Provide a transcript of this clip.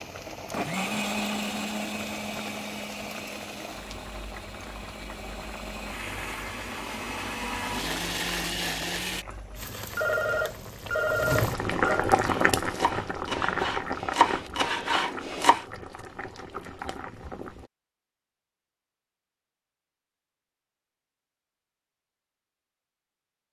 (no speech)